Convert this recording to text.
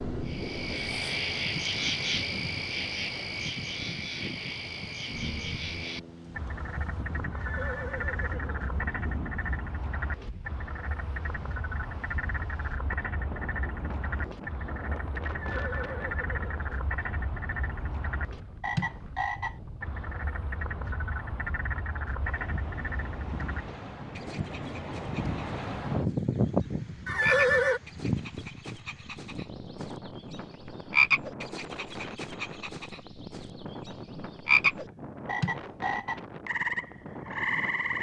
(no speech)